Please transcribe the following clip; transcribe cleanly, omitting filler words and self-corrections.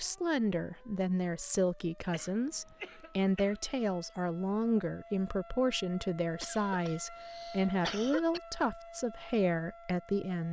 slender than their silky cousins, and their tails are longer in proportion to their size and have little tufts of hair at the end.